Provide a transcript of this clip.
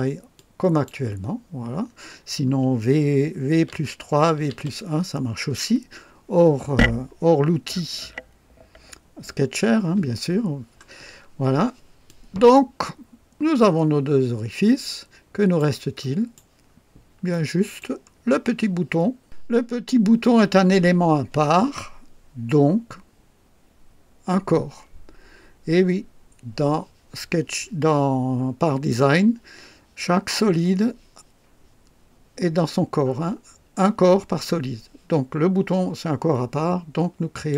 comme actuellement, voilà. Sinon V plus 3, V plus 1, ça marche aussi. Hors l'outil Sketcher, hein, bien sûr. Voilà. Donc, nous avons nos deux orifices. Que nous reste-t-il? Bien juste le petit bouton. Le petit bouton est un élément à part, donc un corps. Et oui, dans PartDesign, chaque solide est dans son corps, hein, un corps par solide. Donc le bouton, c'est un corps à part, donc nous créons